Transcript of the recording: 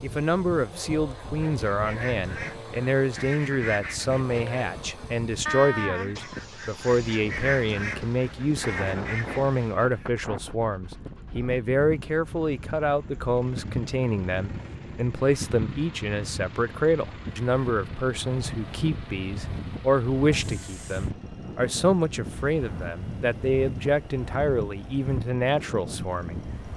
If a number of sealed queens are on hand, and there is danger that some may hatch and destroy the others before the Apiarian can make use of them in forming artificial swarms, he may very carefully cut out the combs containing them and place them each in a separate cradle. A number of persons who keep bees, or who wish to keep them, are so much afraid of them that they object entirely even to natural swarming,